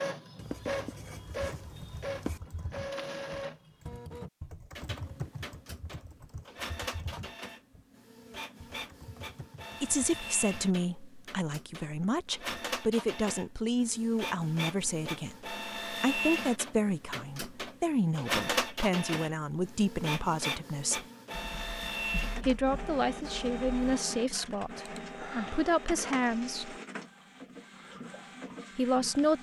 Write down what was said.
It's as if he said to me, I like you very much, but if it doesn't please you, I'll never say it again. I think that's very kind, very noble, Pansy went on with deepening positiveness. He dropped the lighted shaving in a safe spot and put up his hands. He lost no